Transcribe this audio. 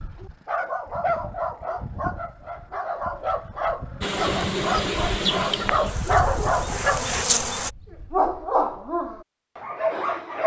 (no speech)